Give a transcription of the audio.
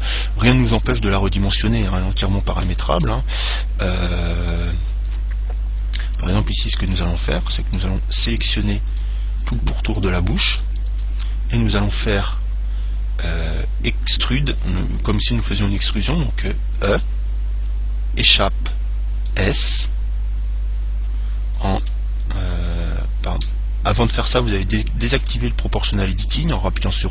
Rien ne nous empêche de la redimensionner, hein, entièrement paramétrable. Hein. Par exemple ici, ce que nous allons faire, c'est que nous allons sélectionner tout le pourtour de la bouche et nous allons faire extrude, comme si nous faisions une extrusion, donc E, échappe S, avant de faire ça, vous allez désactiver le proportional editing en rappuyant sur